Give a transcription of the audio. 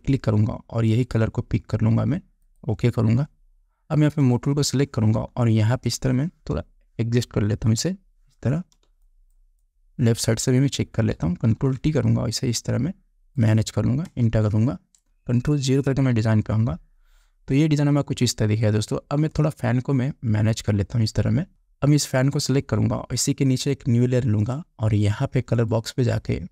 Click करूँगा और यही कलर को पिक कर लूँगा, मैं ओके करूँगा। अब यहाँ पे मोड टूल को सिलेक्ट करूँगा और यहाँ पे इस तरह मैं थोड़ा एडजस्ट कर लेता हूँ, इसे इस तरह लेफ्ट साइड से भी मैं चेक कर लेता हूँ। कंट्रोल टी करूँगा, इसे इस तरह मैं मैनेज कर लूँगा, इंटर करूँगा, कंट्रोल 0 करके मैं डिज़ाइन पे आऊँगा तो ये डिज़ाइन हमें कुछ इस तरह दिखेगा दोस्तों। अब मैं थोड़ा फ़ैन को मैं मैनेज कर लेता हूँ इस तरह में। अब इस फ़ैन को सिलेक्ट करूँगा और इसी के नीचे एक न्यू लेयर लूँगा और यहाँ पे कलर बॉक्स पे जाके